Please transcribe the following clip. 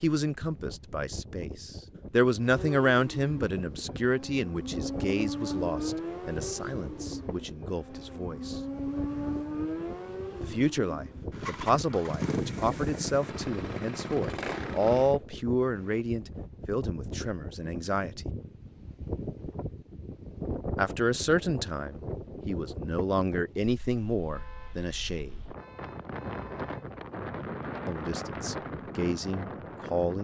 He was encompassed by space. There was nothing around him but an obscurity in which his gaze was lost, and a silence which engulfed his voice. The future life, the possible life which offered itself to him henceforth, all pure and radiant, filled him with tremors and anxiety. After a certain time, he was no longer anything more than a shade. Long distance, gazing, calling,